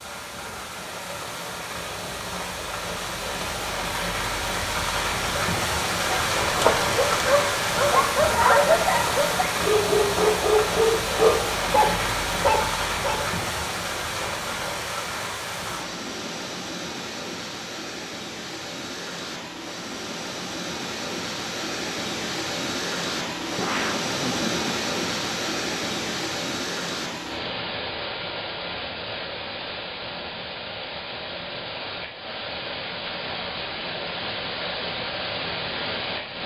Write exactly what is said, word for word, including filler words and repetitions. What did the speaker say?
(no speech)